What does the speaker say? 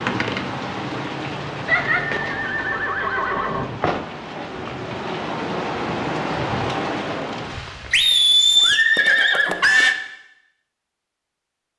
(no speech)